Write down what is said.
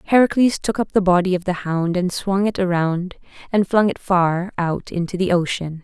Heracles took up the body of the hound and swung it around and flung it far out into the ocean.